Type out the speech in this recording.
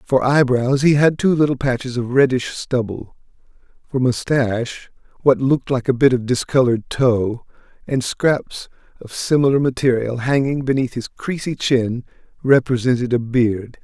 For eyebrows, he had 2 little patches of reddish stubble. For mustache, what looked like a bit of discolored tow, and scraps of similar material hanging beneath his creasy chin represented a beard.